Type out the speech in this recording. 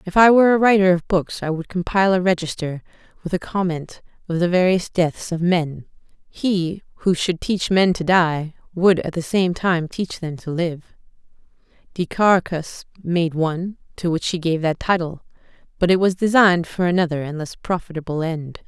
If I were a writer of books, I would compile a register with a comment of the various deaths of men. He who should teach men to die would at the same time teach them to live. Dicarchus made one, to which he gave that title, but it was designed for another and less profitable end.